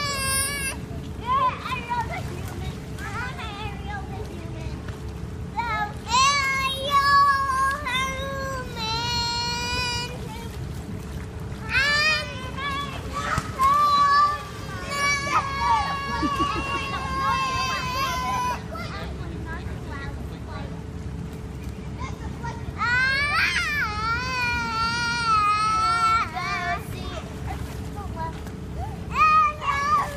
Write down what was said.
(no speech)